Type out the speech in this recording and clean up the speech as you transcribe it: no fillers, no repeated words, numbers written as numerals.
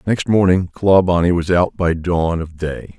Next morning, Claw Bonnie was out by dawn of day.